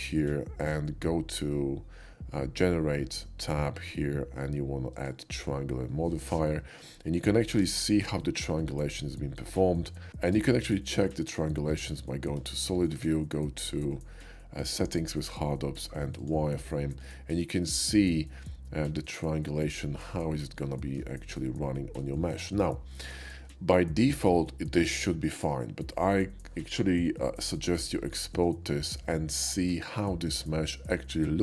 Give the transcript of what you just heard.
here and go to generate tab here, and you want to add triangular modifier, and you can actually see how the triangulation is being performed, and you can actually check the triangulations by going to solid view, go to settings with hardops and wireframe, and you can see the triangulation, how is it going to be actually running on your mesh. Now by default this should be fine, but I actually suggest you export this and see how this mesh actually looks